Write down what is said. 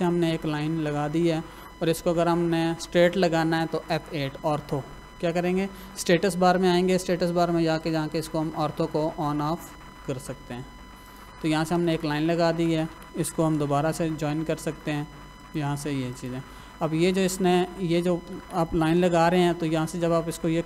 हमने एक लाइन लगा दी है और इसको अगर हमने स्ट्रेट लगाना है तो F8 ऑर्थो क्या करेंगे, स्टेटस बार में आएंगे, स्टेटस बार में जाके इसको हम ऑर्थो को ऑन ऑफ कर सकते हैं। तो यहाँ से हमने एक लाइन लगा दी है, इसको हम दोबारा से ज्वाइन कर सकते हैं यहाँ से ये चीज़ें। अब ये जो इसने ये जो आप लाइन लगा रहे हैं तो यहाँ से जब आप इसको ये